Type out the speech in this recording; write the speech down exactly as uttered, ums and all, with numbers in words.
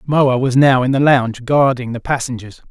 Moa was now in the lounge guarding the passengers.